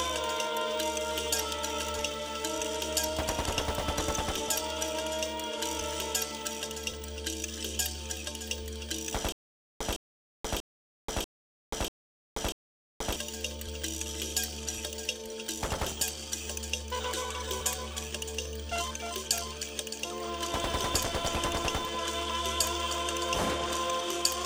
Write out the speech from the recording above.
(no speech)